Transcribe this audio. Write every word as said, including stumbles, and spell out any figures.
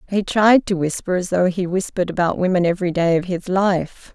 He tried to whisper as though he whispered about women every day of his life.